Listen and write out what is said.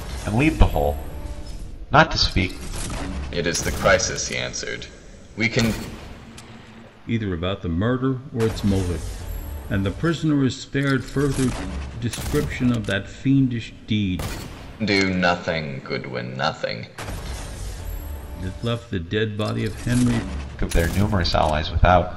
and leave the hole. Not to speak. It is the crisis, he answered. We can... Either about the murder or its motive, and the prisoner is spared further description of that fiendish deed. Do nothing, Goodwin, nothing. It left the dead body of Henry of their numerous allies without.